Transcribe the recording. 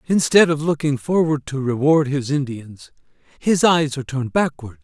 Instead of looking forward to reward his Indians, his eyes are turned backward